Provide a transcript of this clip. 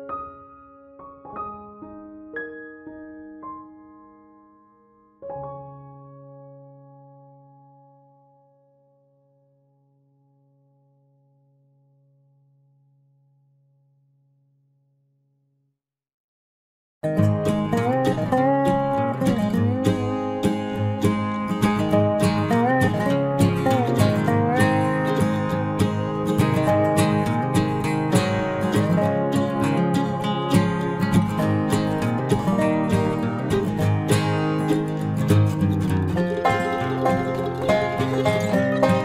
(no speech)